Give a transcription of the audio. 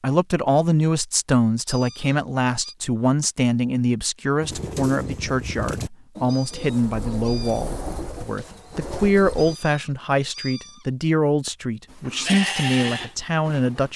I looked at all the newest stones till I came at last to one standing in the obscurest corner of the churchyard, almost hidden by the low wall. The queer, old-fashioned high street, the dear old street, which seems to me like a town in a Dutch